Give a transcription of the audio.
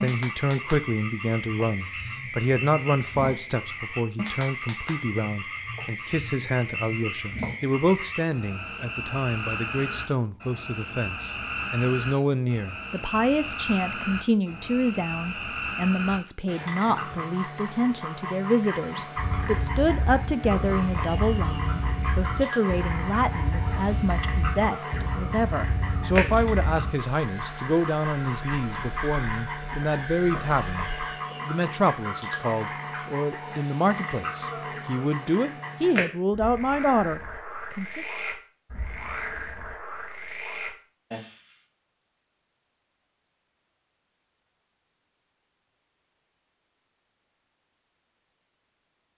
Then he turned quickly and began to run. But he had not run 5 steps before he turned completely round and kissed his hand to Alyosha. They were both standing at the time by the great stone close to the fence, and there was no one near. The pious chant continued to resound, and the monks paid not the least attention to their visitors, but stood up together in a double line, vociferating Latin with as much zest as ever. So if I were to ask His Highness to go down on his knees before me in that very tavern, the Metropolis it's called, or in the marketplace, he would do it? He had ruled out my daughter.